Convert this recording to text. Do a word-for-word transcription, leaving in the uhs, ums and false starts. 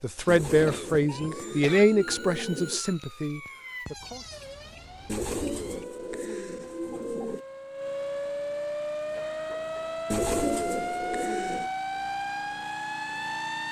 The threadbare phrases, the inane expressions of sympathy, the cost...